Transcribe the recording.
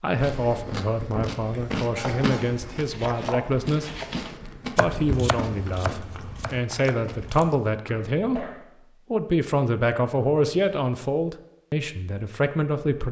I have often heard my father caution him against his wild recklessness, but he would only laugh, and say that the tumble that killed him would be from the back of a horse yet unfold, that a fragment of the